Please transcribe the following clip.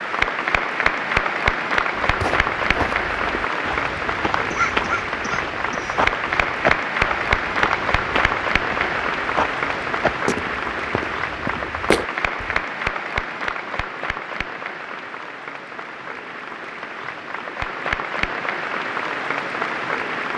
(no speech)